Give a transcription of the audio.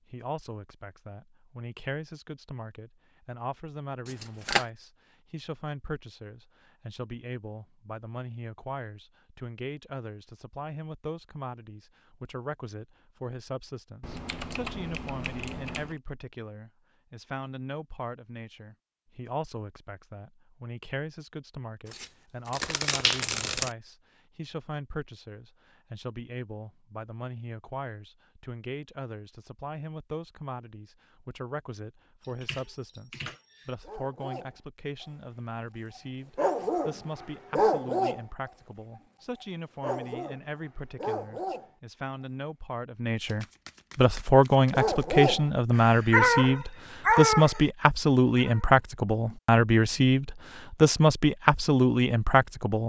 He also expects that, when he carries his goods to market and offers them at a reasonable price, he shall find purchasers, and shall be able, by the money he acquires, to engage others to supply him with those commodities which are requisite for his subsistence. Such uniformity in every particular is found in no part of nature. He also expects that, when he carries his goods to market and offers them at a reasonable price, he shall find purchasers, and shall be able, by the money he acquires, to engage others to supply him with those commodities which are requisite for his subsistence. But if the foregoing explication of the matter be received, this must be absolutely impracticable. Such uniformity in every particular is found in no part of nature. But if the foregoing explication of the matter be received, this must be absolutely impracticable.